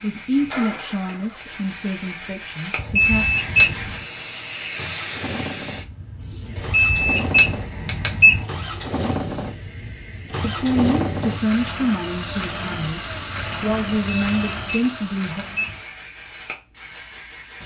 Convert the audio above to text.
With infinite shyness and circumspection, the cat... The Queen to furnish the money to the camels, while he remained ostensibly